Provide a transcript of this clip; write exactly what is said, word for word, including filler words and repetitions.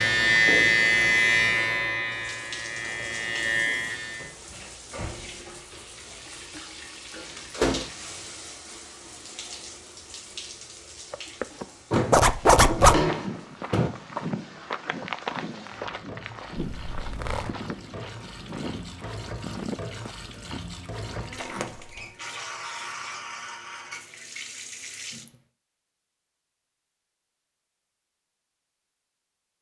(no speech)